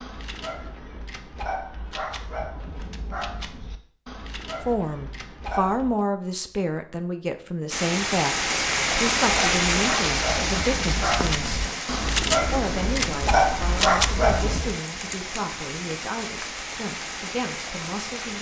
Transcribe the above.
Form. Far more of the spirit than we get from the same fact, reflected in the intellect of a different race, or of any writer far enough above the scene to be properly without it, against the muscles of